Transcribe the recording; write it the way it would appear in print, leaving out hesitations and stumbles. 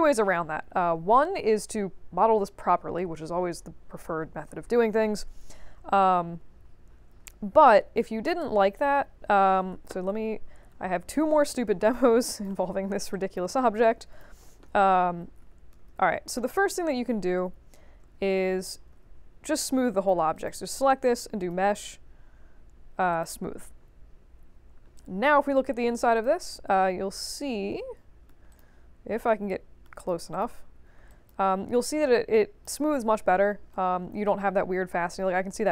ways around that. One is to model this properly, which is always the preferred method of doing things. But if you didn't like that, so I have 2 more stupid demos involving this ridiculous object. Alright, so the first thing that you can do is just smooth the whole object. So select this and do mesh, smooth. Now if we look at the inside of this, you'll see, if I can get close enough, you'll see that it smooths much better. You don't have that weird fastening. Like I can see that